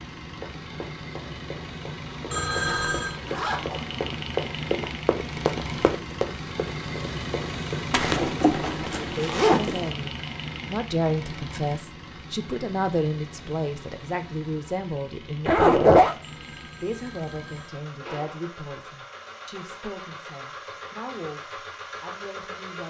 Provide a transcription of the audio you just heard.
The baby was heavy. Not daring to confess, she put another in its place that exactly resembled it in appearance. This, however, contained the deadly poison. She spoke and said, "Now, Wolf, I'm going to give you